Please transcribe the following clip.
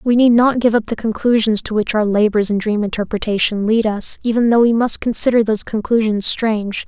We need not give up the conclusions to which our labors in dream interpretation lead us, even though we must consider those conclusions strange.